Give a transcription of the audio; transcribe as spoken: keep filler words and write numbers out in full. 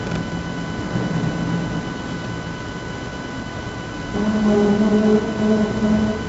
(no speech)